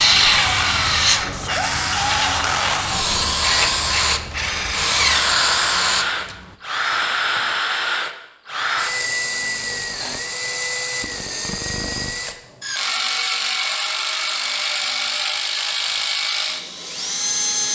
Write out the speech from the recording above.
(no speech)